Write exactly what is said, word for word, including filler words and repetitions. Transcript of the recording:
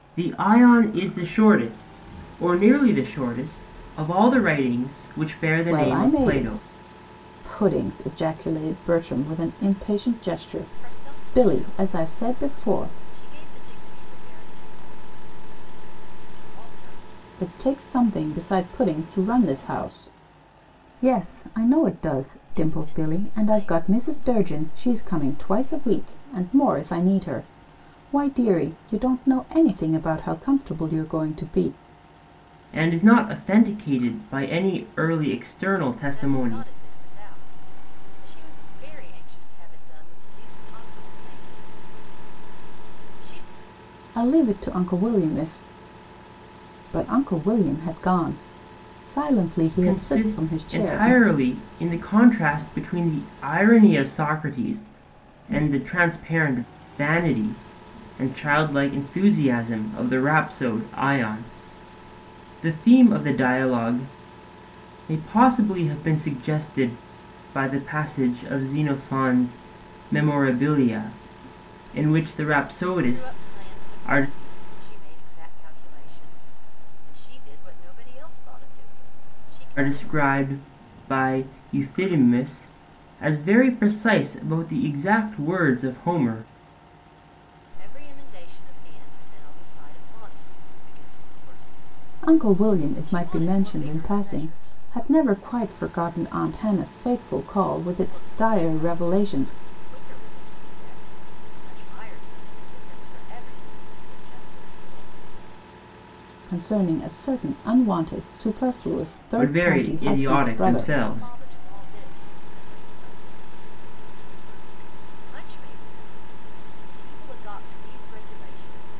The Ion is the shortest, or nearly the shortest, of all the writings which bear the well, name I of Plato. Puddings, ejaculated Bertram with an impatient gesture. Billy, as I've said before, it takes something beside puddings to run this house. Yes, I know it does, dimpled Billy, and I've got Missus Durgin. She's coming twice a week, and more if I need her. Why, dearie, you don't know anything about how comfortable you're going to be. And is not authenticated by any early external testimony. I'll leave it to Uncle William if... But Uncle William had gone. Silently he had slipped from his chair. Entirely in the contrast between the irony of Socrates and the transparent vanity and childlike enthusiasm of the rhapsode Ion. The theme of the dialogue may possibly have been suggested by the passage of Xenophon's Memorabilia, in which the rhapsodists are are described by Euthydemus as very precise about the exact words of Homer. Every emendation of hands had been on the side of honesty against importance. Uncle William, it might be mentioned in passing, had never quite forgotten Aunt Hannah's fateful call with its dire revelations. Concerning a certain unwanted, superfluous, third-party very idiotic brother. Themselves.